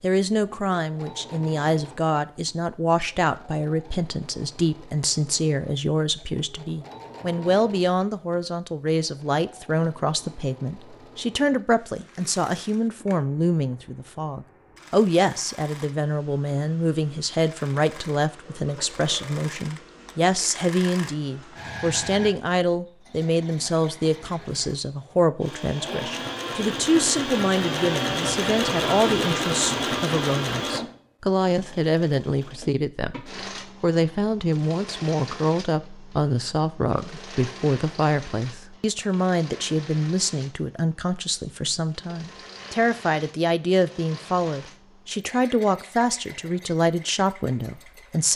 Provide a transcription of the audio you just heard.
There is no crime which, in the eyes of God, is not washed out by a repentance as deep and sincere as yours appears to be. When well beyond the horizontal rays of light thrown across the pavement, she turned abruptly and saw a human form looming through the fog. "Oh yes," added the venerable man, moving his head from right to left with an expressive motion. "Yes, heavy indeed, for standing idle, they made themselves the accomplices of a horrible transgression." To the two simple-minded women, this event had all the interest of a romance. Goliath had evidently preceded them, for they found him once more curled up on the soft rug before the fireplace. It eased her mind that she had been listening to it unconsciously for some time. Terrified at the idea of being followed, she tried to walk faster to reach a lighted shop window, and